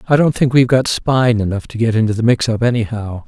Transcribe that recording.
I don't think we've got spine enough to get into the mix-up anyhow.